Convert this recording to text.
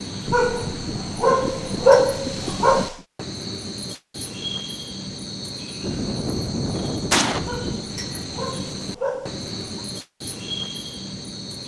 (no speech)